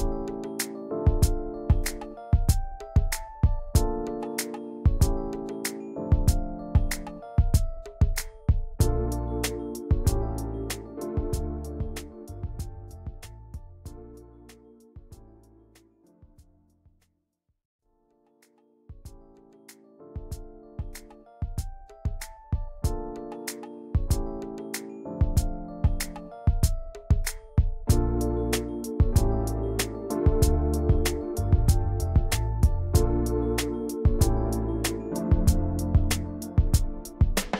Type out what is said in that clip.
(no speech)